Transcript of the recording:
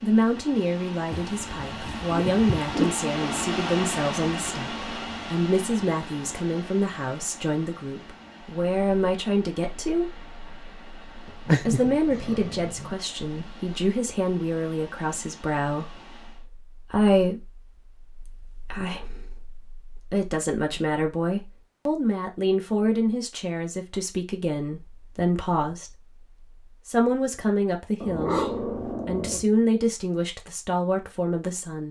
The mountaineer relighted his pipe, while young Nat and Sammy seated themselves on the step, and Mrs. Matthews, coming from the house, joined the group. "Where am I trying to get to?" As the man repeated Jed's question, he drew his hand wearily across his brow. It doesn't much matter, boy." Old Matt leaned forward in his chair as if to speak again, then paused. Someone was coming up the hill, and soon they distinguished the stalwart form of the son.